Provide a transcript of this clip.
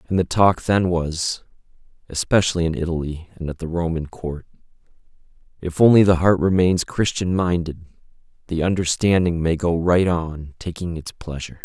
And the talk then was, especially in Italy and at the Roman court, if only the heart remains Christian-minded, the understanding may go right on taking its pleasure.